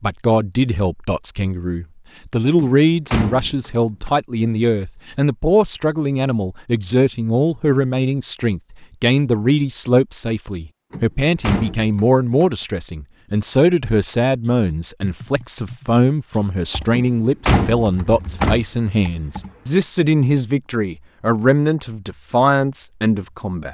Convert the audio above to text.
But God did help Dot's kangaroo. The little reeds and rushes held tightly in the earth, and the poor struggling animal, exerting all her remaining strength, gained the reedy slope safely. Her panting became more and more distressing, and so did her sad moans, and flecks of foam from her straining lips fell on Dot's face and hands. Existed in his victory a remnant of defiance and of combat.